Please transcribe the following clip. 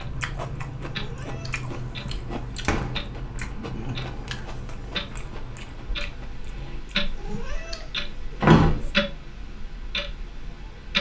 (no speech)